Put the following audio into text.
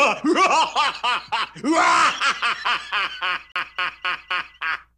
(no speech)